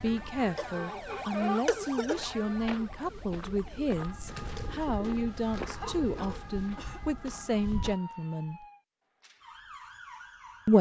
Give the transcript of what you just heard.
Be careful, unless you wish your name coupled with his, how you dance too often with the same gentleman.